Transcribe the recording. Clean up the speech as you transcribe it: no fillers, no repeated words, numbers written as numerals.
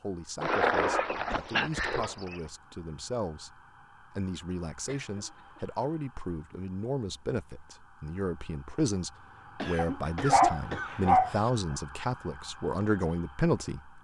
holy sacrifice at the least possible risk to themselves, and these relaxations had already proved of enormous benefit in the European prisons, where by this time many thousands of Catholics were undergoing the penalty